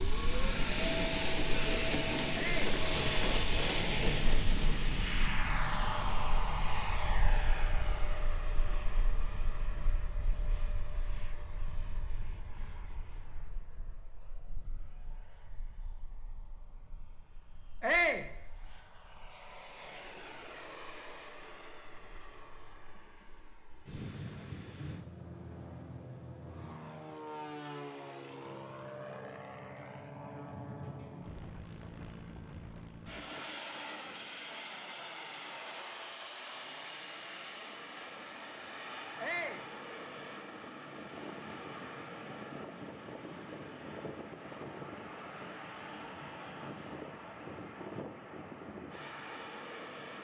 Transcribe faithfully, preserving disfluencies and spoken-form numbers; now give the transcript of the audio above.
Hey! Hey!